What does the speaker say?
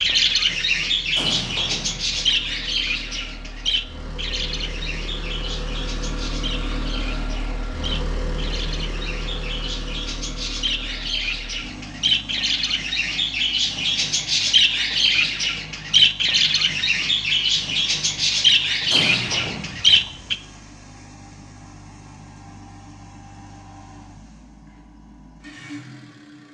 (no speech)